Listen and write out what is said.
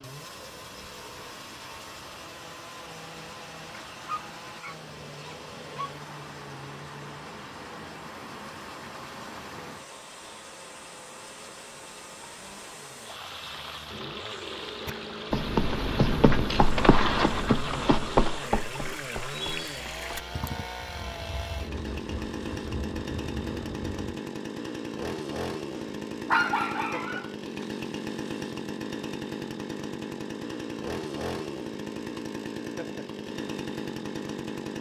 (no speech)